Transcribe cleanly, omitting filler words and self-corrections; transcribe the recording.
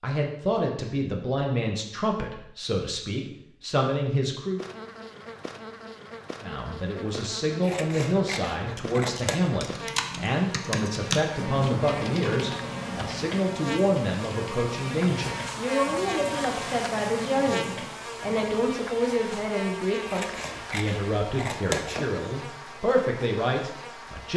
I had thought it to be the blind man's trumpet, so to speak, summoning his crew. Found that it was a signal from the hillside towards the hamlet, and, from its effect upon the buccaneers, a signal to warn them of approaching danger. You're only a little upset by the journey, and I don't suppose you've had any breakfast, he interrupted very cheerily. Perfectly right.